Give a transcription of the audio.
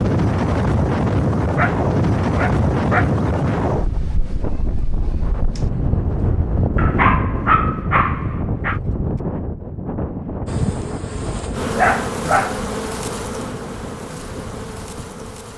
(no speech)